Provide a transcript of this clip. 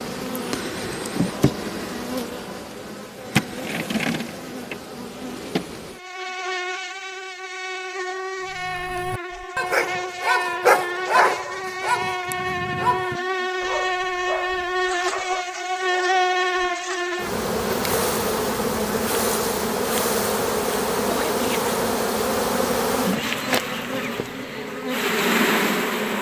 (no speech)